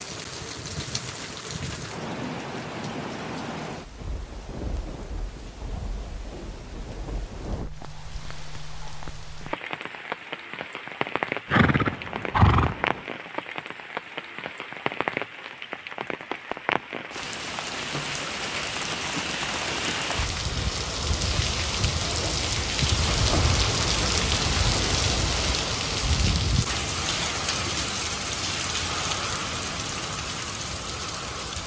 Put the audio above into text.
(no speech)